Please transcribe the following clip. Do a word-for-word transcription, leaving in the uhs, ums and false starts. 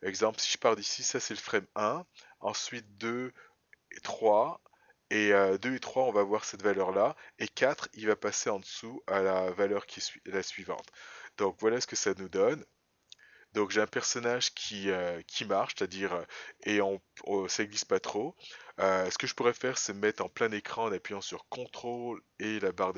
Exemple, si je pars d'ici, ça c'est le frame un, ensuite deux et trois, et euh, deux et trois, on va voir cette valeur-là, et quatre, il va passer en dessous à la valeur qui est la suivante. Donc voilà ce que ça nous donne. Donc j'ai un personnage qui, euh, qui marche, c'est-à-dire, et on, on, ça glisse pas trop. Euh, ce que je pourrais faire, c'est me mettre en plein écran en appuyant sur contrôle et la barre